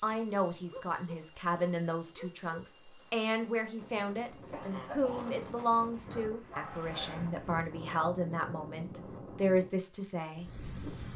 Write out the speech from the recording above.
I know what he's got in his cabin in those 2 trunks, and where he found it, and whom it belongs to." Apparition that Barnaby held in that moment, there is this to say: